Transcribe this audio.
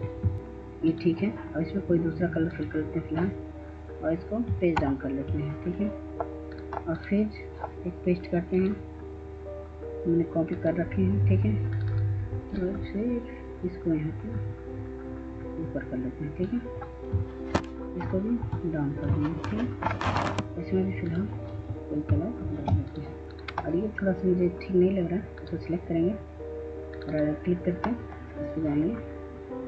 ये ठीक है। और इसमें कोई दूसरा कलर फिल कर लेते हैं फिलहाल, और इसको पेस्ट डाउन कर लेते हैं, ठीक है। और फिर एक पेस्ट करते हैं, मैंने कॉपी कर रखे हैं, ठीक है। और फिर इसको यहाँ पे ऊपर कर लेते हैं, ठीक है। इसको भी डाउन कर देंगे, ठीक है। इसमें भी फिलहाल कोई कलर डाल देते हैं। और ये थोड़ा सा मुझे ठीक नहीं लग रहा है, इसको सिलेक्ट करेंगे और क्लिक करके इस पर जाएंगे